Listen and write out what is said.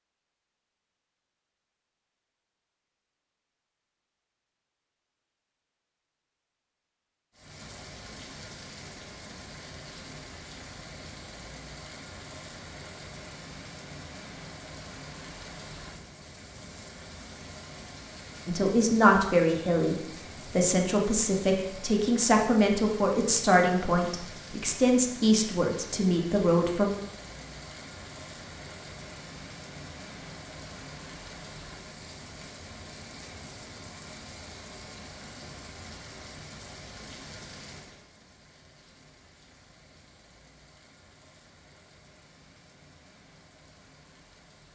Is not very hilly. The Central Pacific, taking Sacramento for its starting point, extends eastwards to meet the road from